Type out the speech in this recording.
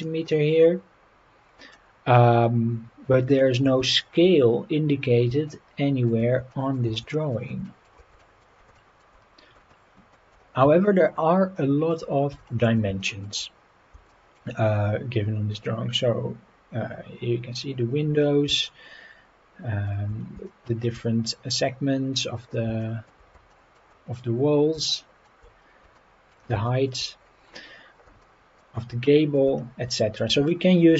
meter here, but there's no scale indicated anywhere on this drawing. However, there are a lot of dimensions given on this drawing. So here you can see the windows, the different segments of the walls, the height of the gable, etc. So we can use